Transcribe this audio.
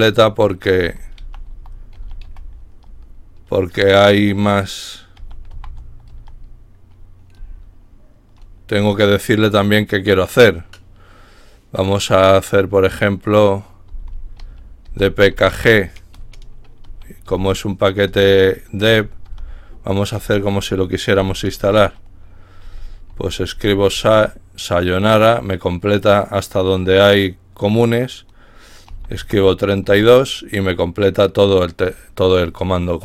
porque hay más. Tengo que decirle también qué quiero hacer. Vamos a hacer, por ejemplo, dpkg. Como es un paquete dev, vamos a hacer como si lo quisiéramos instalar. Pues escribo sayonara, me completa hasta donde hay comunes. Escribo 32 y me completa todo el comando.